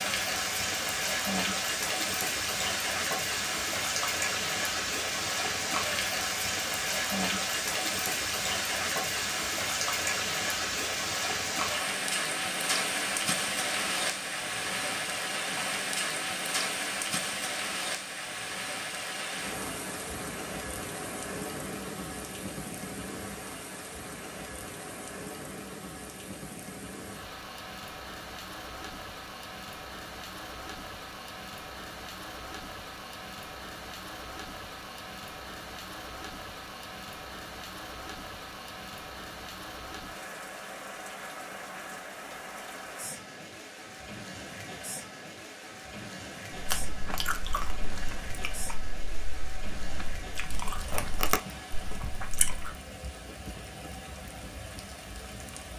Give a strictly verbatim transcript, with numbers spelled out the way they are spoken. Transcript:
(no speech)